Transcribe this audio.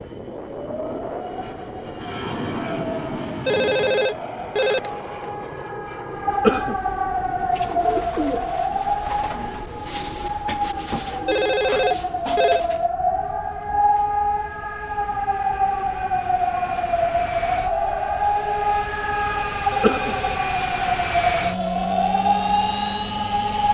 (no speech)